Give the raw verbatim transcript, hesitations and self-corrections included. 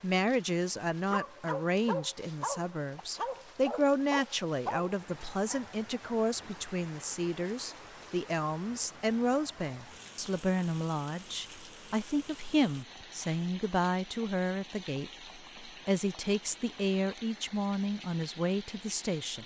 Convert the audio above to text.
Marriages are not arranged in the suburbs. They grow naturally out of the pleasant intercourse between the cedars, the elms, and Rosebank. Laburnum Lodge. I think of him saying good-bye to her at the gate, as he takes the air each morning on his way to the station.